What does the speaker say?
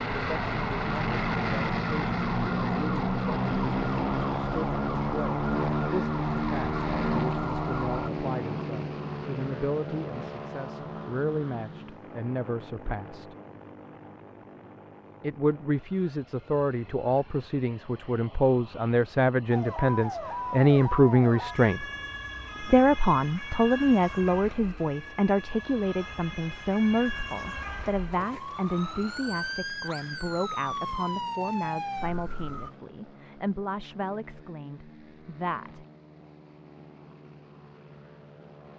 Perfection does not look for gratification, beauty perfect, swiftness great. This task to which Mr. Mill applied himself, with an ability and success rarely matched and never surpassed. It would refuse its authority to all proceedings which would impose on their savage independence any improving restraint. Thereupon Tholomyès lowered his voice and articulated something so mirthful that a vast and enthusiastic grin broke out upon the 4 mouths simultaneously, and Blachevelle exclaimed, "That